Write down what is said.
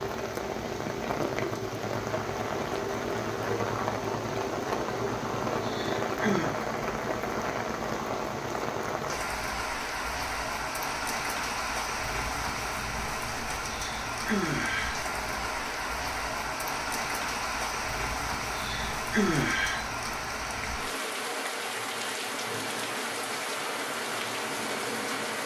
(no speech)